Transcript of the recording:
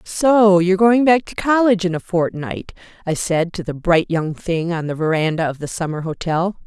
"So, you're going back to college in a fortnight," I said to the bright young thing on the veranda of the summer hotel.